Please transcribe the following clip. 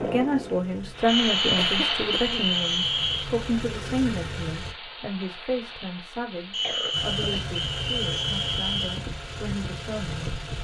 Again I saw him standing at the entrance to the betting room, talking to the same gentleman, and his face turned savage. I believe his fear passed anger when he was summoned.